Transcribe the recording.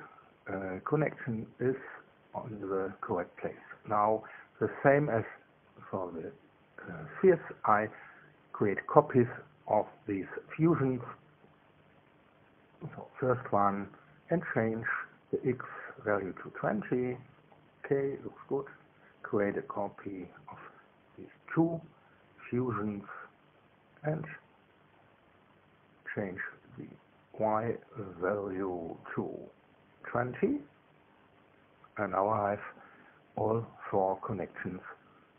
connection is on the correct place. Now, the same as for the spheres, I create copies of these fusions. So first one, and change the x value to 20. Okay, looks good. Create a copy of these two fusions and change the y value to 20. And now I have all 4 connections